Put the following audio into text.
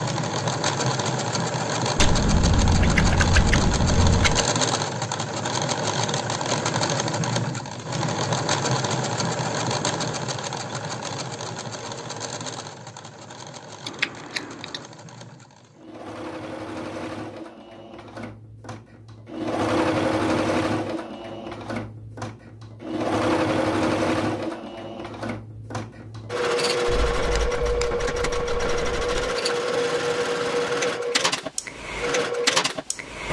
(no speech)